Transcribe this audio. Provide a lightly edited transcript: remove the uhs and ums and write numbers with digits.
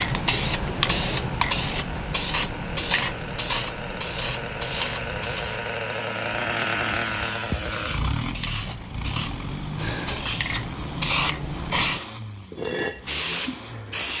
(no speech)